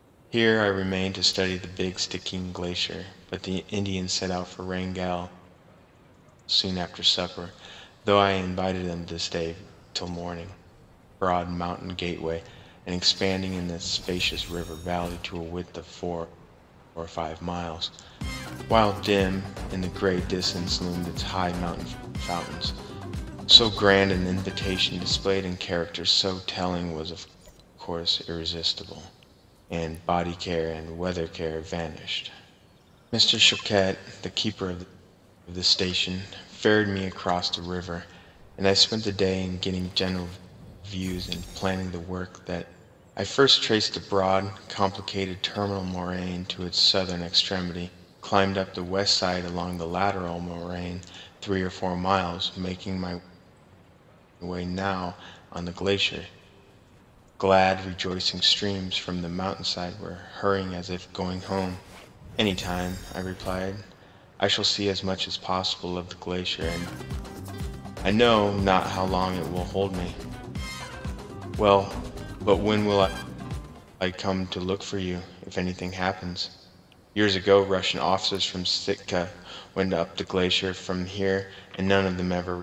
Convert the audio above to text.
Here I remained to study the Big Stickeen Glacier, but the Indians set out for Wrangell soon after supper, though I invited them to stay till morning. Broad mountain gateway, and expanding in the spacious river valley to a width of 4 or 5 miles, while dim in the gray distance loomed its high mountain fountains. So grand an invitation, displayed in character so telling, was of course irresistible, and body care and weather care vanished. Mr. Choquette, the keeper of the station, ferried me across the river, and I spent the day in getting general views and planning the work that I first traced the broad, complicated terminal moraine to its southern extremity, climbed up the west side along the lateral moraine 3 or 4 miles, making my way now on the glacier. Glad, rejoicing streams from the mountainside were hurrying as if going home. "Any time," I replied. "I shall see as much as possible of the glacier, and I know not how long it will hold me." "Well, but when will I come to look for you, if anything happens? Years ago, Russian officers from Sitka went up the glacier from here, and none of them ever